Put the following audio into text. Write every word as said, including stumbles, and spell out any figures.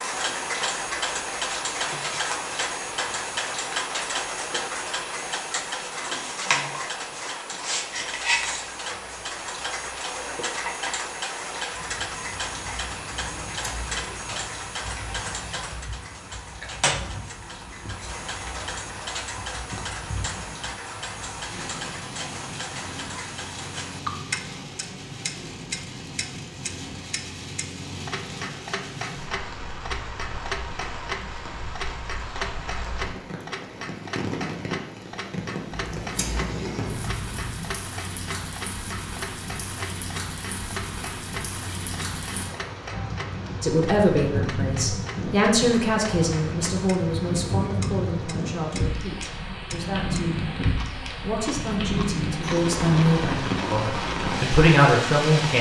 It would ever be in that place. The answer in the catechism that Mister Horden was most fond of calling upon the child to repeat was that to, what is thy duty towards thy neighbour? In putting out a trembling hand